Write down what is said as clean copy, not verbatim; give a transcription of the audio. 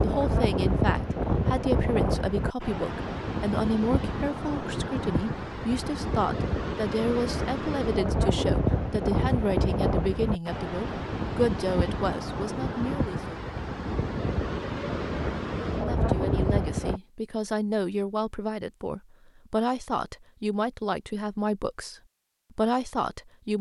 The whole thing, in fact, had the appearance of a copybook, and on a more careful scrutiny, Eustace thought that there was ample evidence to show that the handwriting at the beginning of the book, good though it was not nearly so. I haven't left you any legacy, because I know you're well provided for, but I thought you might like to have my books.